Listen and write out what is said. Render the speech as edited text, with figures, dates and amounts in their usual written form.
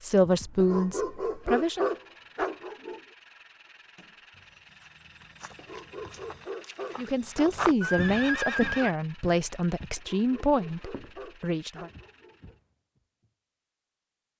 silver spoons, provision. You can still see the remains of the cairn placed on the extreme point reached by